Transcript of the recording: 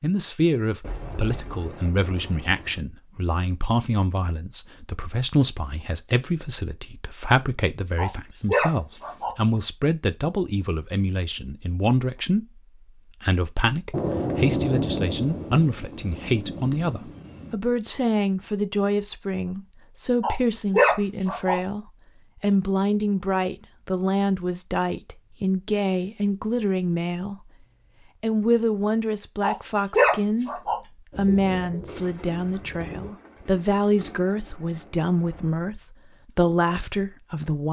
In the sphere of political and revolutionary action, relying partly on violence, the professional spy has every facility to fabricate the very facts themselves, and will spread the double evil of emulation in one direction, and of panic, hasty legislation, unreflecting hate on the other. A bird sang for the joy of spring, so piercing sweet and frail, and blinding bright the land was dight in gay and glittering mail. And with a wondrous black fox skin, a man slid down the trail. The valley's girth was dumb with mirth, the laughter of the